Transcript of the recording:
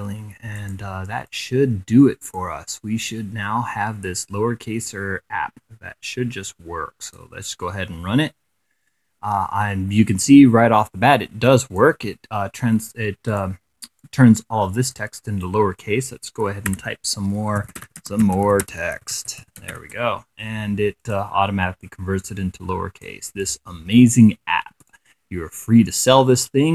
and that should do it for us. We should now have this lowercaser app that should just work. So let's go ahead and run it. And you can see right off the bat it does work. It turns all of this text into lowercase. Let's go ahead and type some more text. There we go, and it automatically converts it into lowercase. This amazing app. You are free to sell this thing.